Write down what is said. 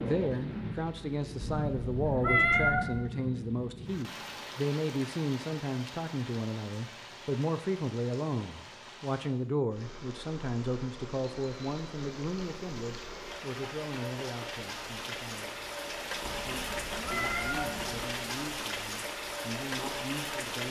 There, crouched against the side of the wall which attracts and retains the most heat, they may be seen sometimes talking to one another, but more frequently alone, watching the door, which sometimes opens to call forth one from the gloomy assemblage, or to throw in another outcast from society.